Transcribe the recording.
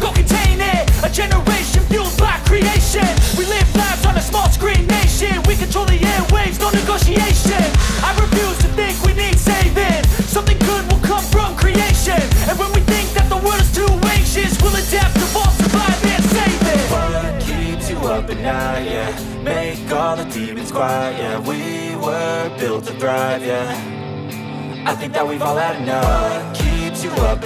go contain it. A generation fueled by creation. We live lives on a small screen nation. We control the airwaves, no negotiation. I refuse to think we need saving. Something good will come from creation. And when we think that the world is too anxious, we'll adapt, evolve, survive and save it. What keeps you up at night, yeah? Make all the demons quiet, yeah. We were built to thrive, yeah. I think that we've all had enough. What keeps you up